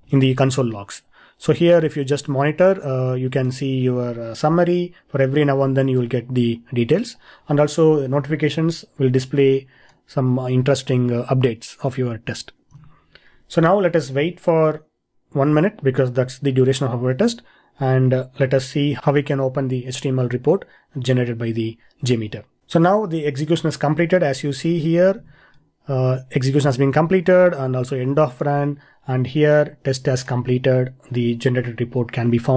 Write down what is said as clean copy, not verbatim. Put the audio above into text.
in the console logs. So here, if you just monitor, you can see your summary. For every now and then you will get the details, and also notifications will display some interesting updates of your test. So now let us wait for 1 minute, because that's the duration of our test, and let us see how we can open the HTML report generated by the JMeter. So now the execution is completed. As you see here, execution has been completed, and also end of run, and here test has completed. The generated report can be found